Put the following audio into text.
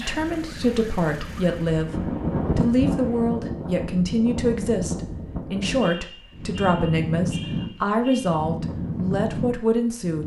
Determined to depart, yet live, to leave the world, yet continue to exist. In short, to drop enigmas, I resolved, let what would ensue